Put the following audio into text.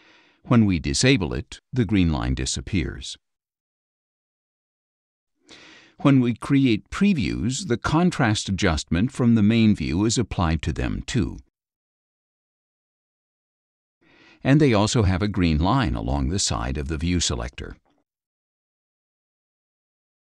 When we disable it, the green line disappears. When we create previews, the contrast adjustment from the main view is applied to them too. And they also have a green line along the side of the view selector.